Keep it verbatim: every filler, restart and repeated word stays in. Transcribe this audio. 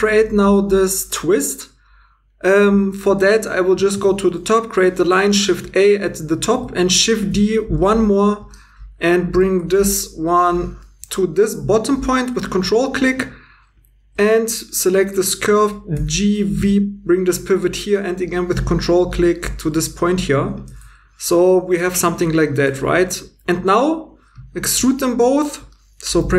create now this twist. Um, for that, I will just go to the top, create the line, Shift A at the top, and Shift D one more, and bring this one to this bottom point with Control click, and select this curve, G, V, bring this pivot here, and again with Control click to this point here. So we have something like that, right? And now extrude them both. So